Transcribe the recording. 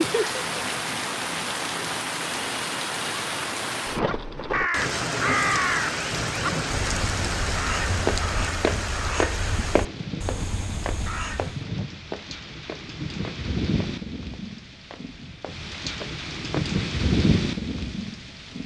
(no speech)